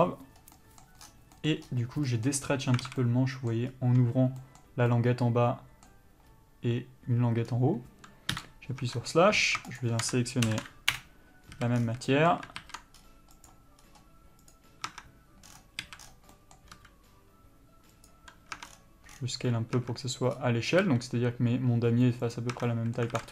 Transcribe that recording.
Et du coup, j'ai déstretch un petit peu le manche, vous voyez, en ouvrant la languette en bas et une languette en haut. J'appuie sur slash, je viens sélectionner la même matière. Je scale un peu pour que ce soit à l'échelle, donc c'est-à-dire que mon damier fasse à peu près la même taille partout.